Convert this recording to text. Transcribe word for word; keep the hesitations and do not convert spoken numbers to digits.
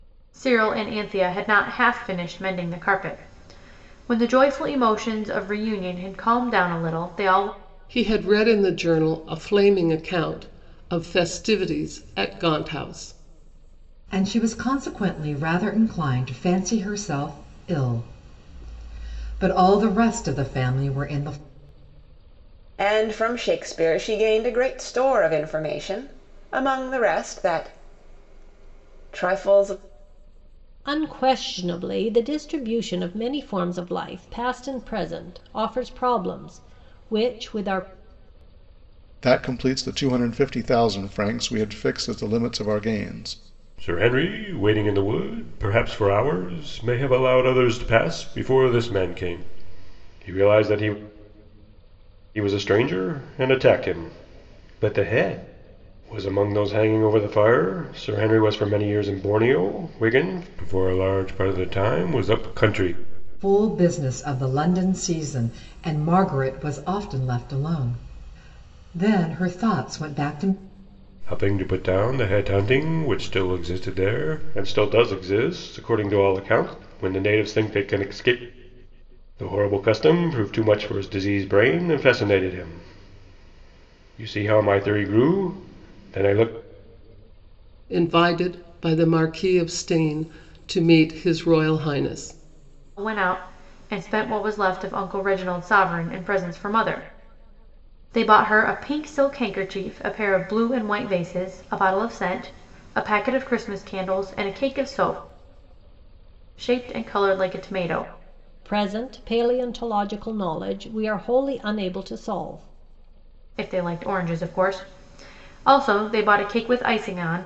Cyril and Anthea had not half finished mending the carpet. When the joyful emotions of reunion had calmed down a little, they all... He had read in the journal a flaming account of festivities at Gaunt House, and she was consequently rather inclined to fancy herself ill. But all the rest of the family were in the... And from Shakespeare she gained a great store of information, among the rest that trifles of... Unquestionably, the distribution of many forms of life, past and present, offers problems, which, with our... That completes the two hundred fifty thousand francs we had fixed as the limits of our gains. Sir Henry, waiting in the wood, perhaps for hours, may have allowed others to pass before this man came. He realized that he, he was a stranger and attacked him. But the head was among those hanging over the fire. Sir Henry was for many years in Borneo, Wigan, for a large part of the time was up country. Full business of the London season, and Margaret was often left alone. Then her thoughts went back to... Helping to put down the head hunting which still existed there, and still does exist, according to all accounts, when the natives think they can escape. The horrible custom proved too much for his diseased brain and fascinated him. You see how my theory grew? Then I looked... Invited by the Marquis of Steyne to meet His Royal Highness. Went out and spent what was left of Uncle Reginald's sovereign in presents for Mother. They bought her a pink silk handkerchief, a pair of blue and white vases, a bottle of scent, a packet of Christmas candles, and a cake of soap, shaped and colored like a tomato. Present paleontological knowledge we are wholly unable to solve. If they liked oranges, of course. Also, they bought a cake with icing on,